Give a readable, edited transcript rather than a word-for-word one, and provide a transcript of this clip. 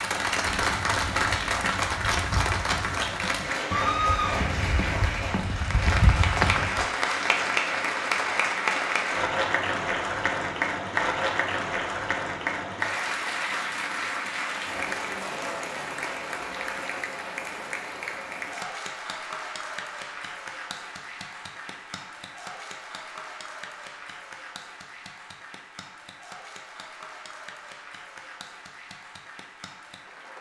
(no speech)